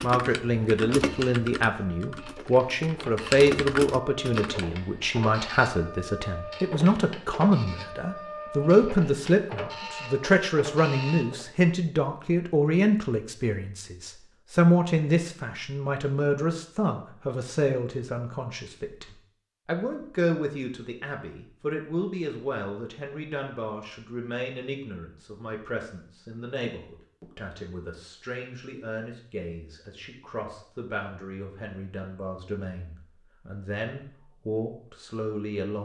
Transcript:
Margaret lingered a little in the avenue, watching for a favourable opportunity in which she might hazard this attempt. It was not a common murder. The rope and the slipknot, the treacherous running noose, hinted darkly at Oriental experiences. Somewhat in this fashion might a murderous thug have assailed his unconscious victim. I won't go with you to the Abbey, for it will be as well that Henry Dunbar should remain in ignorance of my presence in the neighbourhood. Looked at him with a strangely earnest gaze as she crossed the boundary of Henry Dunbar's domain, and then walked slowly along